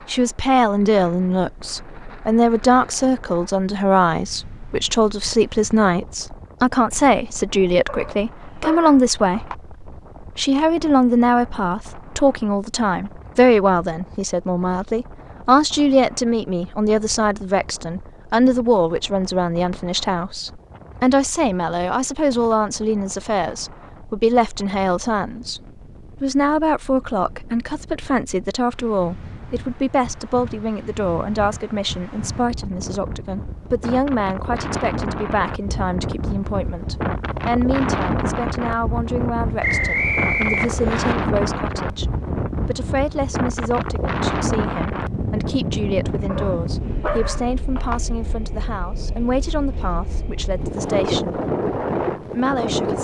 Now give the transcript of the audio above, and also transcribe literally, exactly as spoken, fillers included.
She was pale and ill in looks, and there were dark circles under her eyes, which told of sleepless nights. "I can't say," said Juliet quickly. "Come along this way." She hurried along the narrow path, talking all the time. "Very well then," he said more mildly. "Ask Juliet to meet me on the other side of the Rexton, under the wall which runs around the unfinished house. And I say, Mallow, I suppose all Aunt Selina's affairs would be left in Hale's hands." It was now about four o'clock, and Cuthbert fancied that after all it would be best to boldly ring at the door and ask admission in spite of Missus Octagon. But the young man quite expected to be back in time to keep the appointment, and meantime he spent an hour wandering round Rexton in the vicinity of Rose Cottage. But afraid lest Missus Octagon should see him and keep Juliet within doors, he abstained from passing in front of the house and waited on the path which led to the station. Mallow shook his